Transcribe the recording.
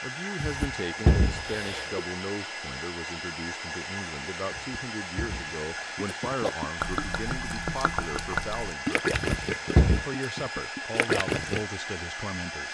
A view has been taken that the Spanish double-nosed pointer was introduced into England about 200 years ago when firearms were beginning to be popular for fowling purposes. For your supper, called out the boldest of his tormentors.